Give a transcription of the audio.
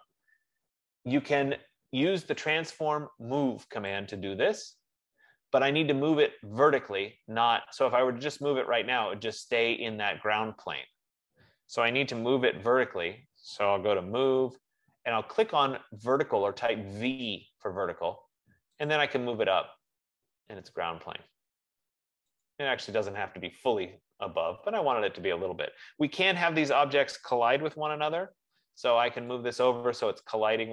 You can use the transform move command to do this, but I need to move it vertically, so if I were to just move it right now, it would just stay in that ground plane. So I need to move it vertically. So I'll go to move and I'll click on vertical or type V for vertical, and then I can move it up in its ground plane. It actually doesn't have to be fully above, but I wanted it to be a little bit. We can have these objects collide with one another. So I can move this over so it's colliding